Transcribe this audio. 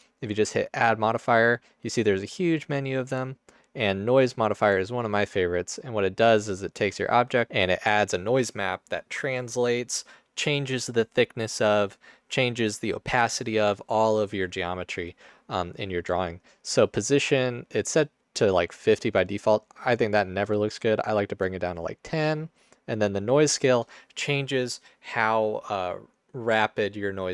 if you just hit add modifier, you see there's a huge menu of them. And noise modifier is one of my favorites. And what it does is it takes your object and it adds a noise map that translates, changes the thickness of, changes the opacity of all of your geometry in your drawing. So position, it's set to like 50 by default. I think that never looks good. I like to bring it down to like 10. And then the noise scale changes how rapid your noise